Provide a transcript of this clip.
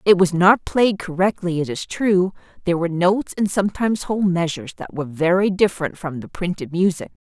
It was not played correctly, it is true. There were notes and sometimes whole measures that were very different from the printed music.